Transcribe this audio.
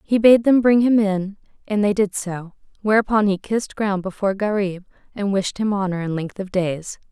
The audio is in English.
He bade them bring him in, and they did so, whereupon he kissed ground before Gharib and wished him honor and length of days.